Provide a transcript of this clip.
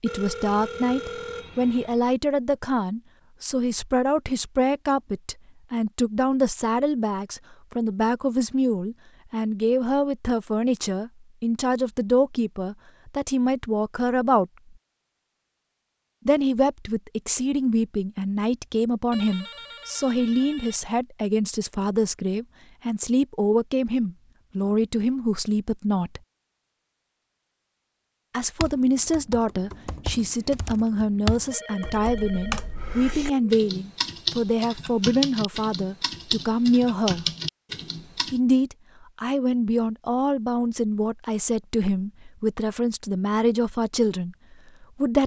It was dark night when he alighted at the khan, so he spread out his prayer carpet and took down the saddle bags from the back of his mule, and gave her with her furniture in charge of the doorkeeper, that he might walk her about. Then he wept with exceeding weeping, and night came upon him. So he leaned his head against his father's grave, and sleep overcame him. Glory to him who sleepeth not. As for the minister's daughter, she sitteth among her nurses and tirewomen, weeping and wailing, for they have forbidden her father to come near her. Indeed, I went beyond all bounds in what I said to him with reference to the marriage of our children. Would that